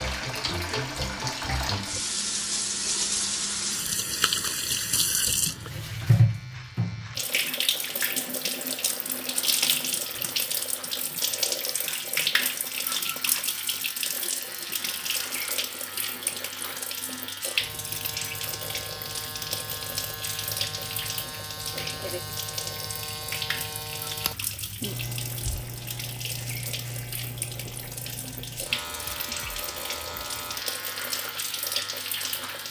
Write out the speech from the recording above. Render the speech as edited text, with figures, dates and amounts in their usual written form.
(no speech)